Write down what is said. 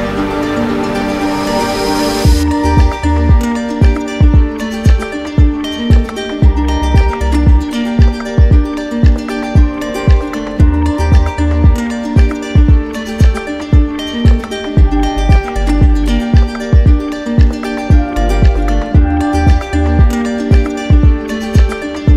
(no speech)